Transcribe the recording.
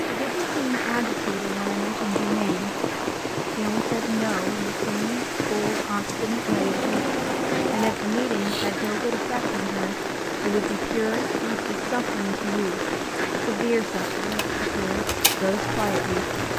Did you seem agitated when I mentioned your name? She only said no in the same cold, obstinate way, and if the meeting had no good effect on her, it would be pure, useless suffering to you. Severe suffering, okay, goes quietly.